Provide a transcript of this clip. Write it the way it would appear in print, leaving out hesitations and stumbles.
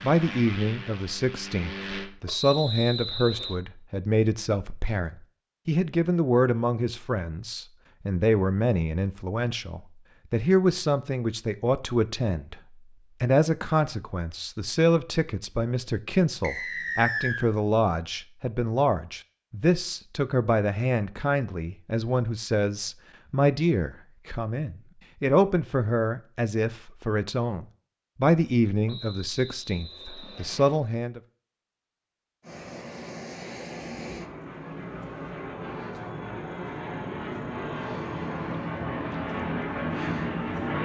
By the evening of the 16th the subtle hand of Hurstwood had made itself apparent. He had given the word among his friends, and they were many and influential, that here was something which they ought to attend, and as a consequence the sale of tickets by Mr. Kinsale, acting for the lodge, had been large. This took her by the hand kindly, as one who says, "My dear, come in." It opened for her as if for its own. By the evening of the 16th the subtle hand of